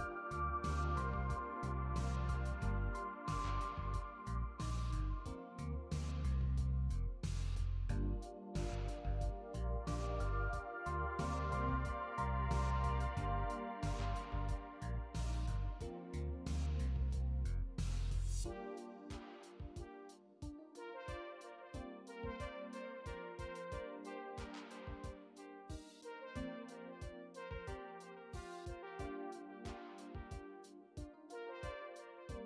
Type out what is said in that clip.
(no speech)